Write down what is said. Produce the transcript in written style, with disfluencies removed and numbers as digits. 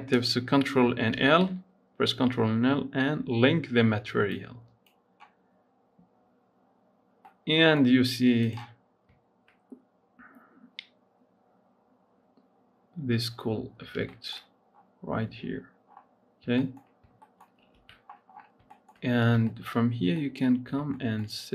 So Ctrl and L, press Ctrl and L and link the material. And you see this cool effect right here. Okay. And from here you can come and set